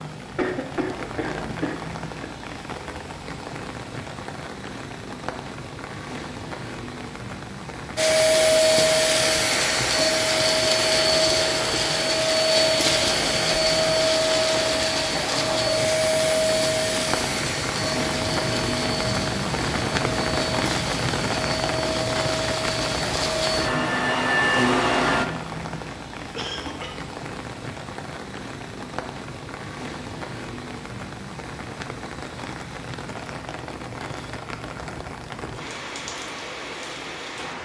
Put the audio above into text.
(no speech)